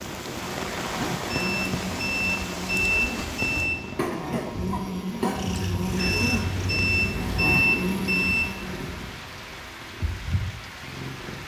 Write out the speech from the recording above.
(no speech)